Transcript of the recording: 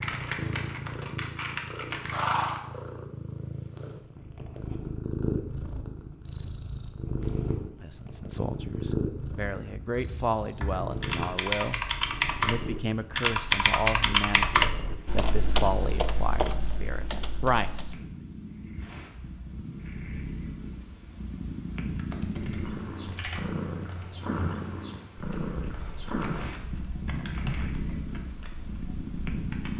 Peasants and soldiers barely had great folly dwelleth in our will, and it became a curse unto all humanity that this folly acquired spirit. Bryce.